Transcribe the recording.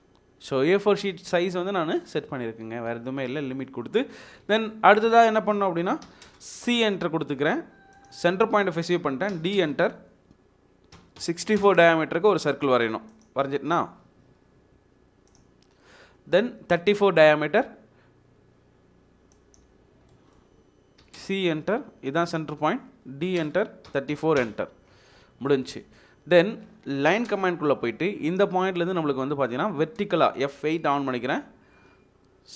So A4 sheet size வந்து நான் set பண்ணியிருக்கேங்க, வேறு எதுவுமே இல்லை, லிமிட் கொடுத்து. தென் அடுத்ததாக என்ன பண்ணோம் அப்படின்னா C என்டர் கொடுத்துக்கிறேன், சென்டர் பாயிண்ட் ஃபெசிவ் பண்ணிட்டேன், D என்டர், 64 டயாமீட்டருக்கு ஒரு சர்க்கிள் வரையணும், வரைஞ்சிட்டுனா தென் 34 டயாமீட்டர், C என்டர், இதுதான் centre point, D enter, 34 enter, முடிஞ்சு. தென் லைன் கமாண்ட்குள்ளே போயிட்டு இந்த பாயிண்ட்லேருந்து நம்மளுக்கு வந்து பார்த்தீங்கன்னா வெர்டிக்கலாக F8 ஆன் பண்ணிக்கிறேன்,